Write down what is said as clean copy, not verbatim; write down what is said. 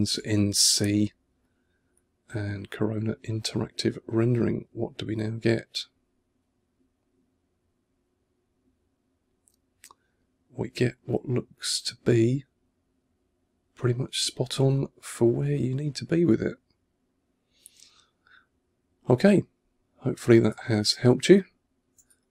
in C, and Corona Interactive Rendering. What do we now get? We get what looks to be pretty much spot on for where you need to be with it. Okay, hopefully that has helped you.